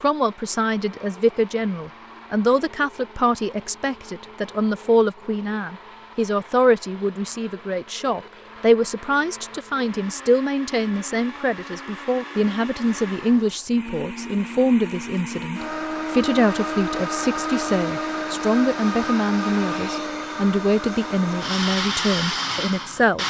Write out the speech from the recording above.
Cromwell presided as Vicar-General, and though the Catholic party expected that on the fall of Queen Anne his authority would receive a great shock, they were surprised to find him still maintain the same credit as before. The inhabitants of the English seaports, informed of this incident, fitted out a fleet of 60 sail, stronger and better manned than the others, and awaited the enemy on their return. In itself,